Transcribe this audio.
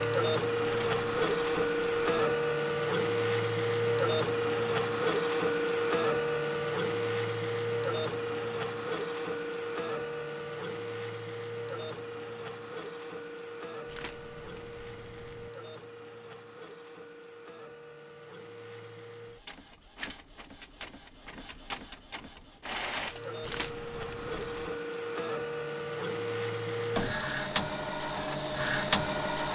(no speech)